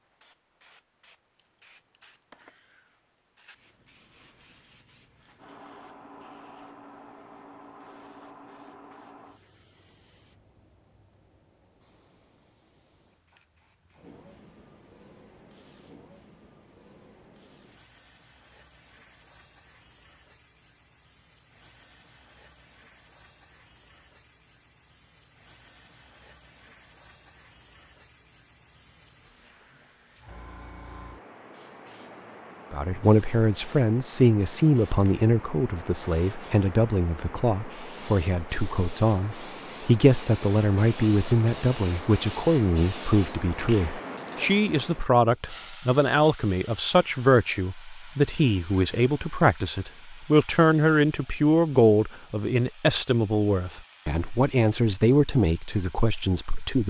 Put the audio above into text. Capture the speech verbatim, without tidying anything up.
About it, one of Herod's friends, seeing a seam upon the inner coat of the slave, and a doubling of the cloth, for he had two coats on, he guessed that the letter might be within that doubling, which accordingly proved to be true. She is the product of an alchemy of such virtue that he who is able to practice it will turn her into pure gold of inestimable worth. And what answers they were to make to the questions put to them.